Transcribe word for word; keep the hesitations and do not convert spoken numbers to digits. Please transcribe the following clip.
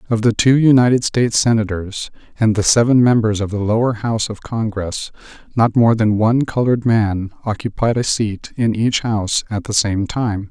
Of the two United States Senators and the seven members of the lower house of Congress, not more than one colored man occupied a seat in each house at the same time.